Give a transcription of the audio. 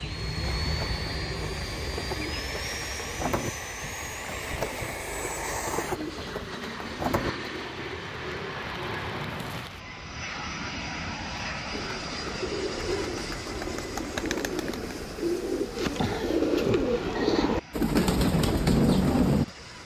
(no speech)